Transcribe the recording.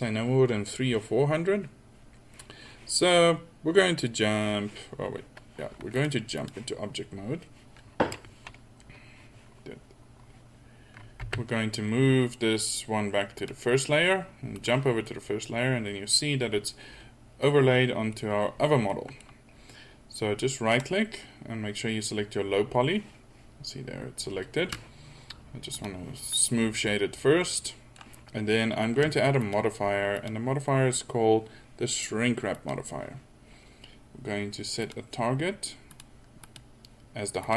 no more than 300 or 400. So we're going to jump, we're going to jump into object mode. We're going to move this one back to the first layer and jump over to the first layer, and then you see that it's overlaid onto our other model. So just right click and make sure you select your low poly. See there, it's selected. I just want to smooth shade it first, and then I'm going to add a modifier, and the modifier is called the shrink wrap modifier. We're going to set a target as the height.